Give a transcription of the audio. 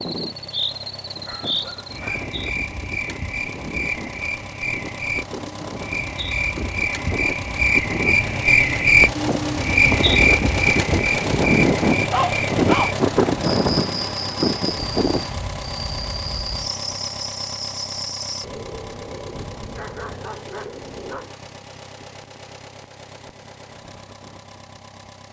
(no speech)